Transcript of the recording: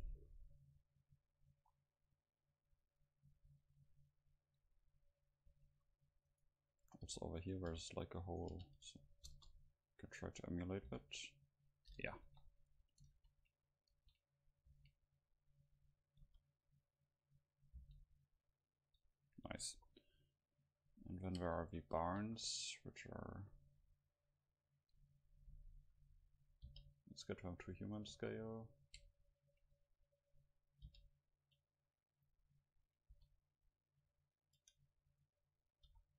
Also over here there's like a hole, so I could try to emulate that. Yeah. Nice. And then there are the barns, which are... Let's get them to human scale.